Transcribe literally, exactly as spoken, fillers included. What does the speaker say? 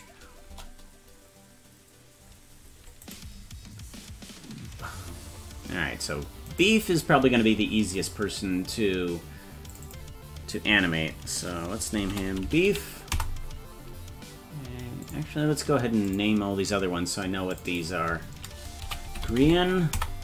Alright, so Beef is probably going to be the easiest person to to animate. So let's name him Beef. And actually, let's go ahead and name all these other ones so I know what these are. Grian.